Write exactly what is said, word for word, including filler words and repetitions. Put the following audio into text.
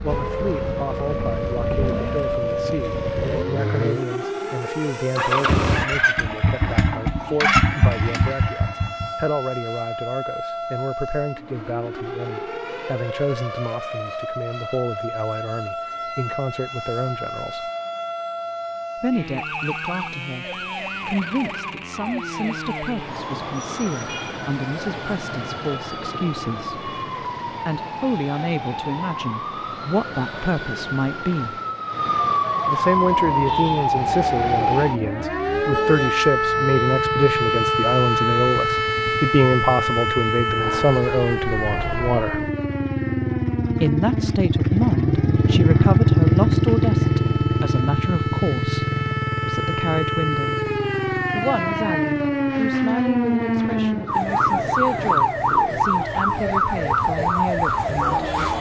while the fleet off Alpine blockaded the hill from the sea, the Acarnanians and a few of the Antilochians merchantmen were kept back by force by the Ambraciots, had already arrived at Argos, and were preparing to give battle to the enemy, having chosen Demosthenes to command the whole of the allied army, in concert with their own generals. Benedek looked after her, convinced that some sinister purpose was concealed under Missus Preston's false excuses, and wholly unable to imagine what that purpose might be. The same winter the Athenians in Sicily and the Rhegians, with thirty ships, made an expedition against the islands of Aeolus, it being impossible to invade them in summer owing to the want of water. In that state of mind, she recovered her lost audacity as a matter of course. Was at the carriage window. The one was Ali, who, smiling with an expression of the most sincere joy, seemed amply repaid by a mere look from out of